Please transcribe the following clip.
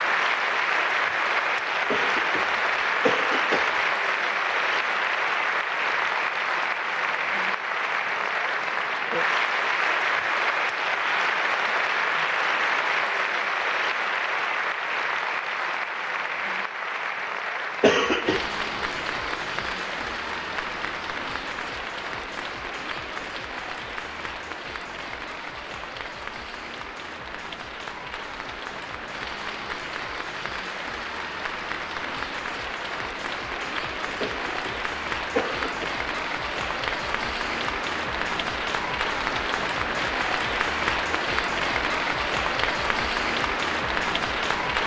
(no speech)